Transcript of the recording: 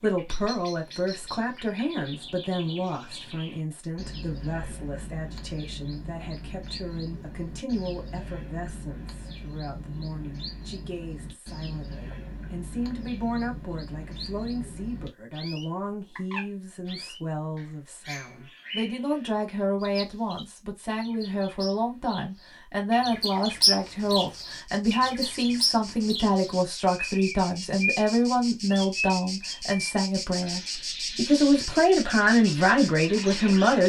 Little Pearl at first clapped her hands, but then lost for an instant the restless agitation that had kept her in a continual effervescence throughout the morning. She gazed silently and seemed to be borne upward like a floating seabird on the long heaves and swells of sound. They did not drag her away at once, but sang with her for a long time, and then at last dragged her off, and behind the scenes something metallic was struck 3 times, and everyone knelt down and sang a prayer. Because it was played upon and vibrated with her mother